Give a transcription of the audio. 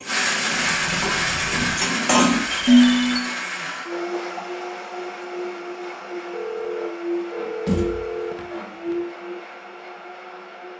(no speech)